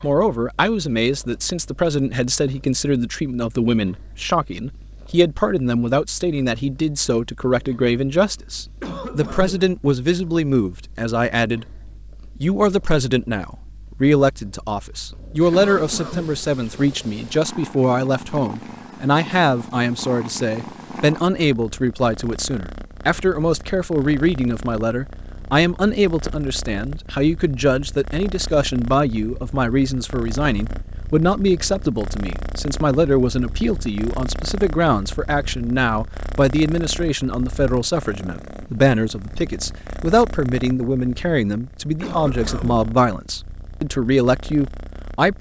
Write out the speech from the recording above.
Moreover, I was amazed that since the president had said he considered the treatment of the women shocking, he had pardoned them without stating that he did so to correct a grave injustice. The president was visibly moved as I added, "You are the president now, re-elected to office. Your letter of September 7th reached me just before I left home, and I have, I am sorry to say, been unable to reply to it sooner. After a most careful rereading of my letter, I am unable to understand how you could judge that any discussion by you of my reasons for resigning would not be acceptable to me, since my letter was an appeal to you on specific grounds for action now by the administration on the federal suffrage amendment, the banners of the pickets, without permitting the women carrying them to be the objects of mob violence. To re-elect you, I